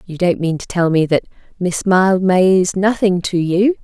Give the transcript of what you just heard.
You don't mean to tell me that Miss Mildmay is nothing to you?